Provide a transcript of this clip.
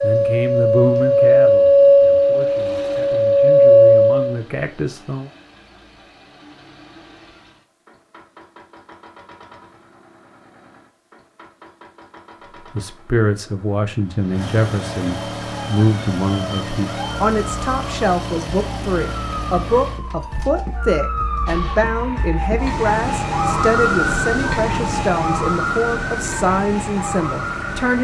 Then came the boom and cattle, and Fortune stepping gingerly among the cactus thorns. The spirits of Washington and Jefferson moved among her people. On its top shelf was Book 3, a book a foot thick and bound in heavy brass, studded with semi-precious stones in the form of signs and symbols. Turned